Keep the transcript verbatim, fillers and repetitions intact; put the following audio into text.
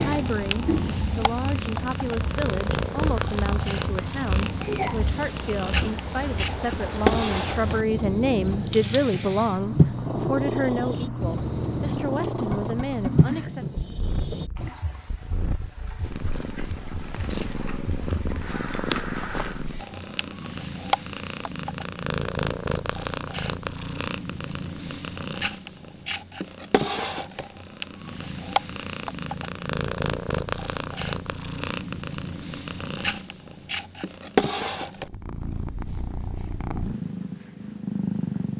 Highbury, the large and populous village, almost amounting to a town, to which Hartfield, in spite of its separate lawn and shrubberies and name, did really belong, afforded her no equals. Mr. Weston was a man of unexceptionable